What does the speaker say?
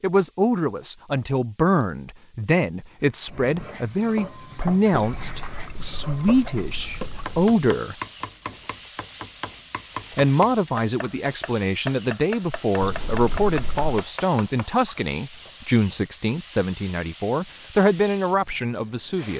It was odorless until burned. Then it spread a very pronounced, sweetish odor. And modifies it with the explanation that the day before a reported fall of stones in Tuscany, June 16, 1794, there had been an eruption of Vesuvius.